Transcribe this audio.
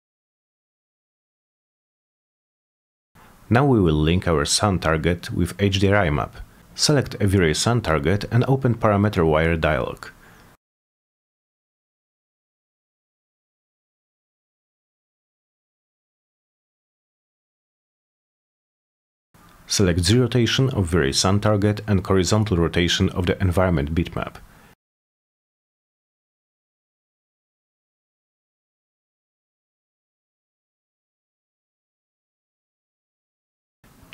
Now we will link our sun target with HDRI map. Select a V-Ray sun target and open parameter wire dialog. Select the rotation of V-Ray sun target and horizontal rotation of the environment bitmap.